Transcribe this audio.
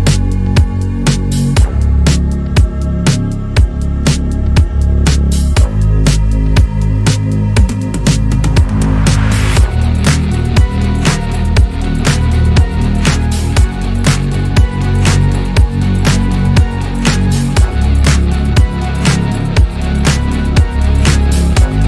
(no speech)